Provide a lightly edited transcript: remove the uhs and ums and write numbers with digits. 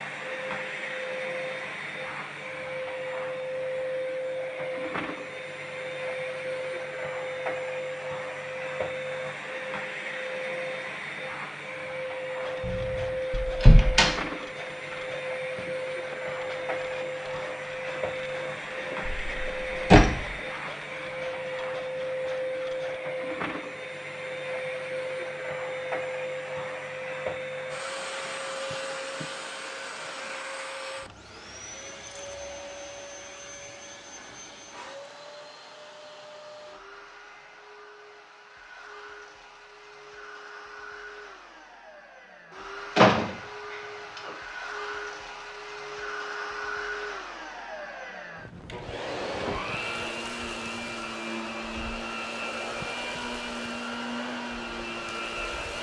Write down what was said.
(no speech)